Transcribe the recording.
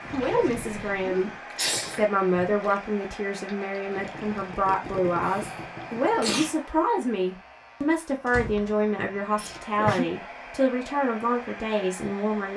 Well, Mrs. Graham, said my mother, wiping the tears of merriment from her bright blue eyes. Well, you surprise me. You must defer the enjoyment of your hospitality till the return of longer days and warmer